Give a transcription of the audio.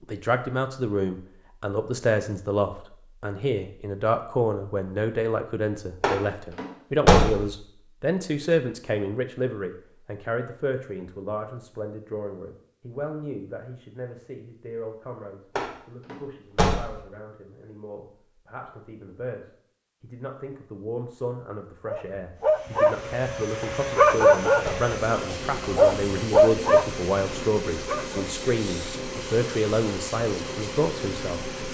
They dragged him out of the room and up the stairs into the loft, and here, in a dark corner where no daylight could enter, they left him. We don't want the others. Then 2 servants came in rich livery and carried the fir tree into a large and splendid drawing room. He well knew that he should never see his dear old comrades, the little bushes and the flowers around him, any more, perhaps not even the birds. He did not think of the warm sun and of the fresh air. He did not care for the little cottage children that ran about and prattled while they were in the woods looking for wild strawberries, or screaming. The fir tree alone was silent, and he thought to himself,